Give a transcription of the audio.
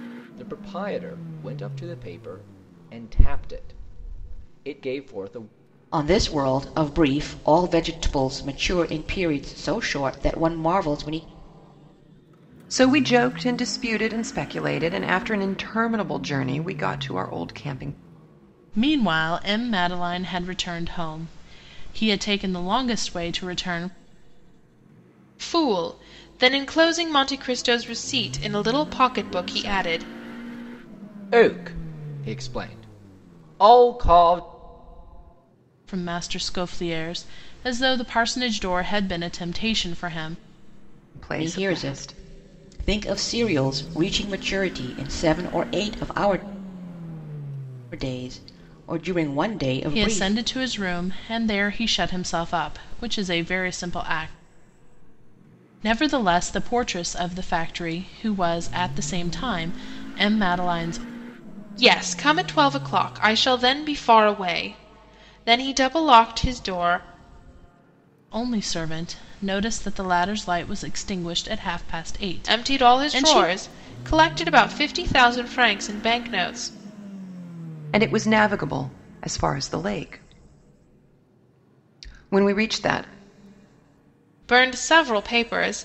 The proprietor went up to the paper and tapped it. It gave forth a... On this world of brief, all vegetables mature in periods so short that one marvels when he... So we joked and disputed and speculated, and after an interminable journey we got to our old camping. Meanwhile, M. Madeline had returned home. He had taken the longest way to return. Fool! Then enclosing Monte Cristo's receipt in a little pocket-book he added, "Oak," he explained. "All carved..." from Master Scaufflaire's, as though the parsonage door had been a temptation for him. He hears it. Think of cereals reaching maturity in 7 or 8 of our days, or during one day of brief. He ascended to his room, and there he shut himself up, which is a very simple act. Nevertheless, the portress of the factory, who was at the same time M. Madeline's... "Yes, come at 12 o'clock. I shall then be far away." Then he double-locked his door. Only servant noticed that the latter's light was extinguished at 8:30. Emptied all his drawers, collected about 50,000 francs in banknotes. And it was navigable as far as the lake. When we reached that, burned several papers,